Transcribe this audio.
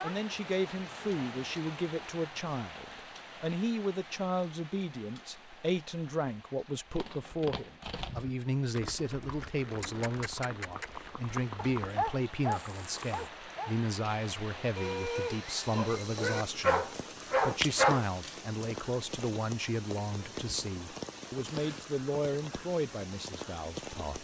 And then she gave him food as she would give it to a child. And he, with a child's obedience, ate and drank what was put before him. Of evenings they sit at little tables along the sidewalk and drink beer and play pinochle and skate. Lena's eyes were heavy with the deep slumber of exhaustion, but she smiled and lay close to the one she had longed to see. It was made to the lawyer employed by Mrs. Val's party.